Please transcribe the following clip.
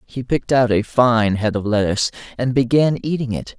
He picked out a fine head of lettuce and began eating it.